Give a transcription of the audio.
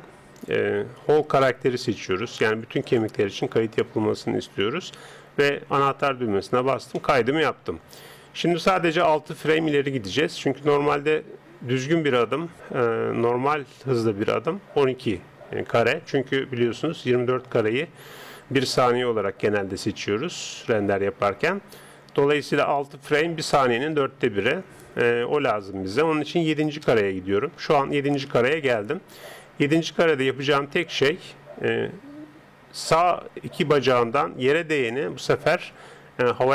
whole karakteri seçiyoruz. Yani bütün kemikler için kayıt yapılmasını istiyoruz. Ve anahtar düğmesine bastım. Kaydımı yaptım. Şimdi sadece 6 frame ileri gideceğiz. Çünkü normalde düzgün bir adım, normal hızlı bir adım 12 kare. Çünkü biliyorsunuz 24 kareyi 1 saniye olarak genelde seçiyoruz render yaparken. Dolayısıyla 6 frame 1 saniyenin 1/4'i. O lazım bize. Onun için 7. kareye gidiyorum. Şu an 7. kareye geldim. 7. karede yapacağım tek şey sağ 2 bacağından yere değeni bu sefer havaya